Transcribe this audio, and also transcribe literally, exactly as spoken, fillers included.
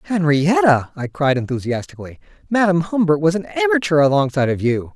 "Henrietta!" I cried enthusiastically. "Madam Humbert was an amateur alongside of you."